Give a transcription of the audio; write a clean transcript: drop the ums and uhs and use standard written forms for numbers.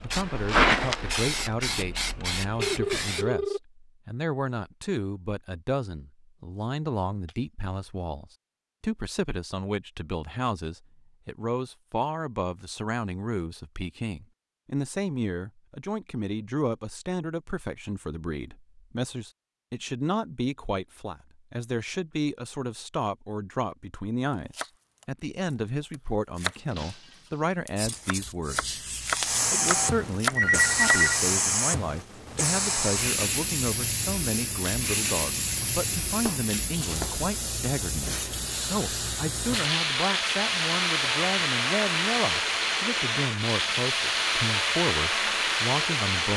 The trumpeters atop the great outer gates were now differently dressed, and there were not 2, but a dozen, lined along the deep palace walls. Too precipitous on which to build houses, it rose far above the surrounding roofs of Peking. In the same year, a joint committee drew up a standard of perfection for the breed. Messrs. It should not be quite flat, as there should be a sort of stop or drop between the eyes. At the end of his report on the kennel, the writer adds these words: "It was certainly one of the happiest days of my life to have the pleasure of looking over so many grand little dogs, but to find them in England quite staggered me. Oh, I'd sooner have the black satin one with the dragon in red and yellow." He looked again more closely, came forward, walking on the